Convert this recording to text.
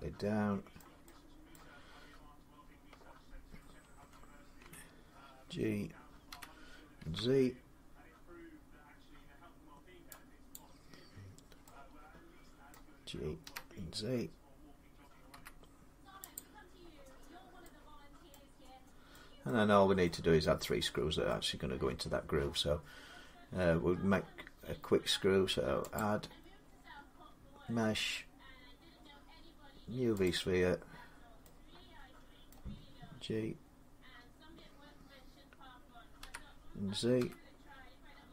it down. G and Z. G and Z. And then all we need to do is add 3 screws that are actually going to go into that groove. So we'll make a quick screw. So add mesh, UV sphere, G and Z.